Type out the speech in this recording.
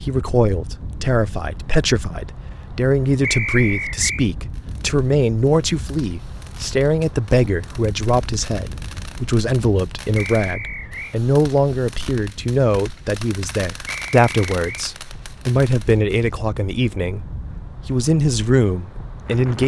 He recoiled, terrified, petrified, daring neither to breathe, to speak, to remain, nor to flee, staring at the beggar who had dropped his head, which was enveloped in a rag, and no longer appeared to know that he was there. Afterwards, it might have been at 8 o'clock in the evening, he was in his room and engaged